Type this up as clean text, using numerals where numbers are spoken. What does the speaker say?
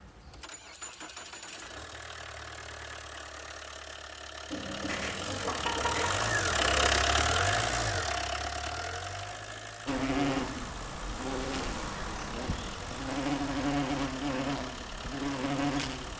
(no speech)